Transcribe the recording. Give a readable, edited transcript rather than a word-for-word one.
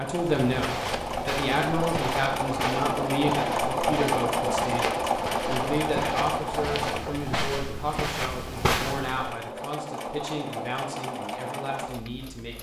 I told them no, that the admirals and captains did not believe that the torpedo boats would stand, and believed that the officers and crews aboard the cockle shell would be worn out by the constant pitching and bouncing and everlasting need to make